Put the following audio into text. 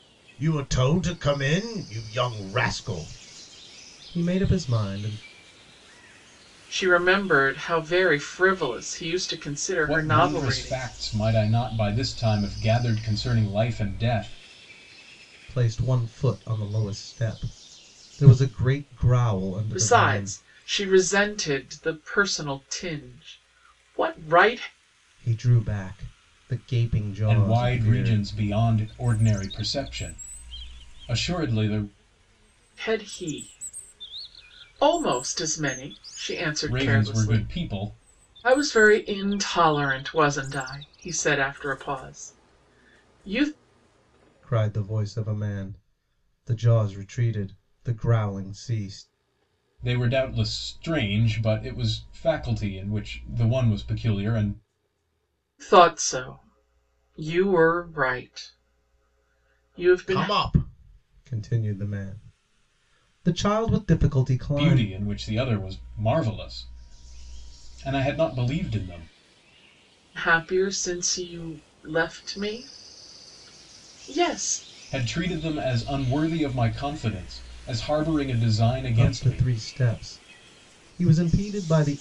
You were told to come in, you young rascal. He made up his mind and... She remembered how very frivolous he used to consider her novel reading. What wondrous facts might I not by this time have gathered concerning life and death? Placed one foot on the lowest step. There was a great growl under Besides, she resented the personal tinge. What right... He drew back, the gaping jaws and wide regions beyond ordinary perception. Assuredly the... Had he? Almost as many, she answered carelessly. Ravens were good people. I was very intolerant, wasn't I? He said after a pause. You... cried the voice of a man. The jaws retreated. The growling ceased. They were doubtless strange, but it was faculty in which the one was peculiar and... Thought so. You were right. You have been... Come up, continued the man. The child with difficulty climbed... Beauty in which the other was marvelous. And I had not believed in them. Happier since you left me? Yes. Had treated them as unworthy of my confidence, as harboring a design against me. Up the 3 steps. He was impeded by the